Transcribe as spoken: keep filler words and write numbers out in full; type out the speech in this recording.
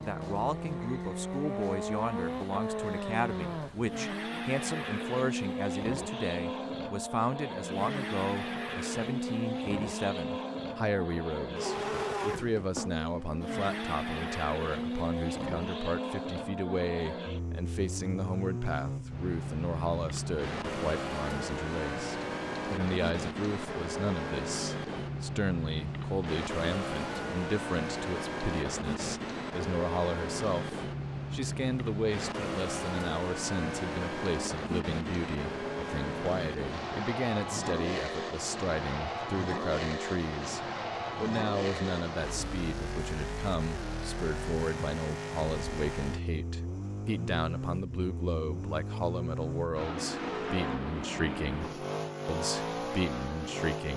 That rollicking group of schoolboys yonder belongs to an academy, which, handsome and flourishing as it is today, was founded as long ago as seventeen eighty-seven. Higher we rose, the three of us now upon the flat top of the tower, upon whose counterpart fifty feet away, and facing the homeward path, Ruth and Norhala stood, white arms interlaced. But in the eyes of Ruth was none of this. Sternly, coldly triumphant, indifferent to its piteousness, as Norhala herself, she scanned the waste that less than an hour since had been a place of living beauty, a thing quieting. It began its steady, effortless striding through the crowding trees, but now with none of that speed with which it had come, spurred forward by Norhala's wakened hate, beat down upon the blue globe like hollow metal worlds, beaten and shrieking, beaten and shrieking.